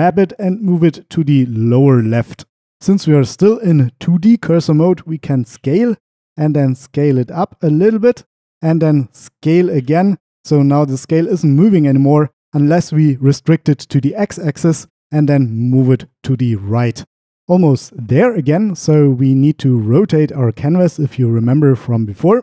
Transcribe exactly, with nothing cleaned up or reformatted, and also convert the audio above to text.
tab it and move it to the lower left. Since we are still in two D cursor mode, we can scale and then scale it up a little bit and then scale again. So now the scale isn't moving anymore unless we restrict it to the x-axis and then move it to the right. Almost there again, so we need to rotate our canvas if you remember from before.